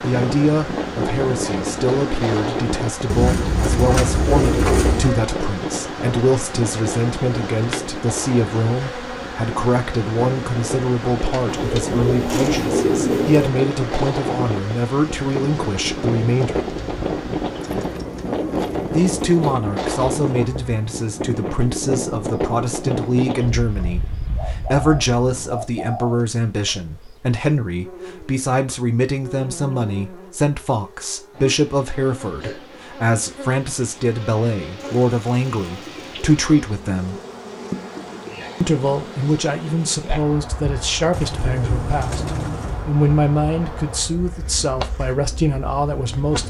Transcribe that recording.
The idea of heresy still appeared detestable as well as formidable to that prince, and whilst his resentment against the See of Rome had corrected one considerable part of his early prejudices, he had made it a point of honor never to relinquish the remainder. These two monarchs also made advances to the princes of the Protestant League in Germany, ever jealous of the emperor's ambition, and Henry, besides remitting them some money, sent Fox, Bishop of Hereford, as Francis did Belay, Lord of Langley, to treat with them. Interval in which I even supposed that its sharpest pangs were past, and when my mind could soothe itself by resting on all that was most